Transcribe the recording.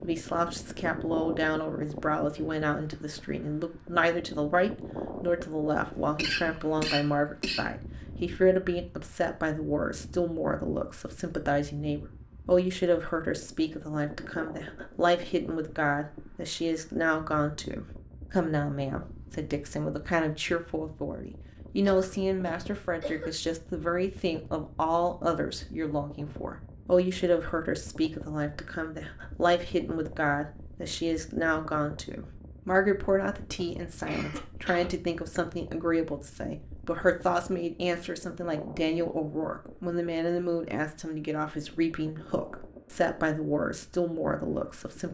but he slouched his cap low down over his brow as he went out into the street and looked neither to the right nor to the left while he tramped along by Margaret's side. He feared being upset by the words, still more the looks, of sympathizing neighbor. Oh, you should have heard her speak of the life to come, the life hidden with God, that she is now gone to. "Come now, ma'am," said Dixon, with a kind of cheerful authority. "You know seeing Master Frederick is just the very thing of all others you're longing for. Oh, you should have heard her speak of the life to come, the life hidden with God, that she is now gone to." Margaret poured out the tea in silence, trying to think of something agreeable to say, but her thoughts made answer something like Daniel O'Rourke when the man in the moon asked him to get off his reaping hook, set by the words, still more the looks, of sympathy.